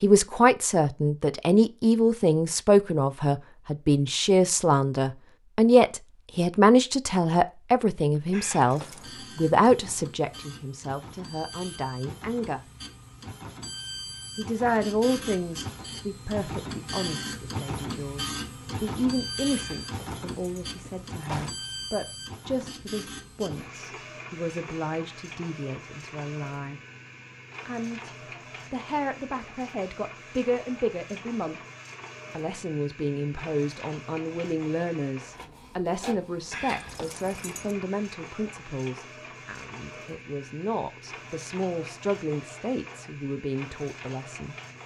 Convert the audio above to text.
He was quite certain that any evil thing spoken of her had been sheer slander, and yet he had managed to tell her everything of himself without subjecting himself to her undying anger. He desired of all things to be perfectly honest with Lady George, to be even innocent from all that he said to her, but just for this once he was obliged to deviate into a lie. And the hair at the back of her head got bigger and bigger every month. A lesson was being imposed on unwilling learners, a lesson of respect for certain fundamental principles, and it was not the small struggling states who were being taught the lesson.